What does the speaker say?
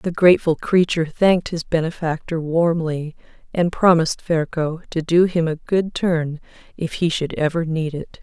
The grateful creature thanked his benefactor warmly and promised Ferko to do him a good turn if he should ever need it.